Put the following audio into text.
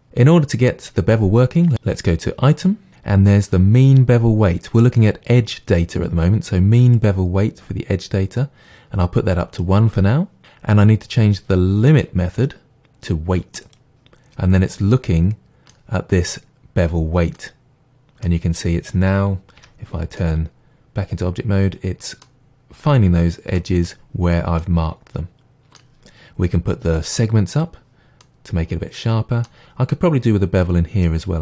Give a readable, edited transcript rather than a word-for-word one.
In order to get the bevel working, let's go to Item, and there's the mean bevel weight. We're looking at edge data at the moment, so mean bevel weight for the edge data, and I'll put that up to 1 for now. And I need to change the limit method to weight. And then it's looking at this bevel weight. And you can see it's now, if I turn back into object mode, it's finding those edges where I've marked them. We can put the segments up to make it a bit sharper. I could probably do with a bevel in here as well.